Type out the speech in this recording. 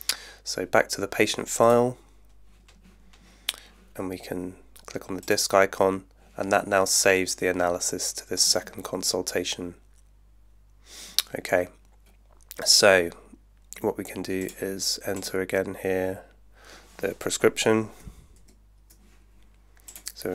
So back to the patient file, and we can click on the disk icon, and that now saves the analysis to this second consultation. Okay, so what we can do is enter again here the prescription.